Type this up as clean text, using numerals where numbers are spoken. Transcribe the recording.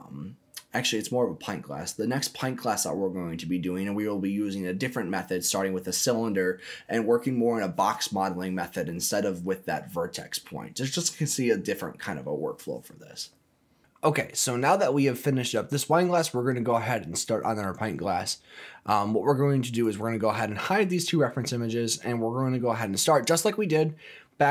actually it's more of a pint glass. The next pint glass that we're going to be doing, and we will be using a different method starting with a cylinder and working more in a box modeling method instead of with that vertex point. Just to see a different kind of a workflow for this. Okay, so now that we have finished up this wine glass, we're going to go ahead and start on our pint glass. What we're going to do is we're going to go ahead and hide these two reference images, and we're going to go ahead and start just like we did